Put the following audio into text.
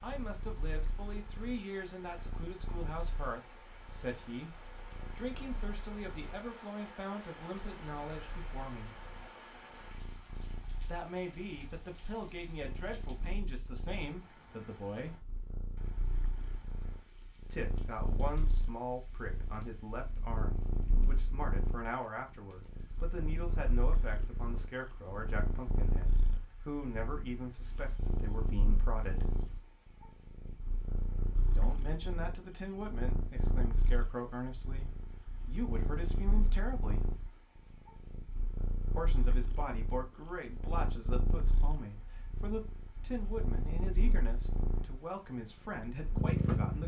"I must have lived fully 3 years in that secluded schoolhouse hearth," said he, drinking thirstily of the ever-flowing fount of limpid knowledge before me. "That may be, but the pill gave me a dreadful pain just the same," said the boy. Tip got one small prick on his left arm, which smarted for an hour afterward, but the needles had no effect upon the Scarecrow or Jack Pumpkinhead, who never even suspected they were being prodded. "Don't mention that to the Tin Woodman," exclaimed the Scarecrow earnestly. "You would hurt his feelings terribly." Portions of his body bore great blotches of Pudd's pomade, for the Tin Woodman, in his eagerness to welcome his friend, had quite forgotten the